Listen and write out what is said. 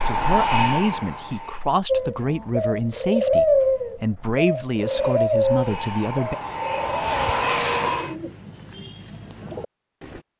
To her amazement, he crossed the great river in safety and bravely escorted his mother to the other bank.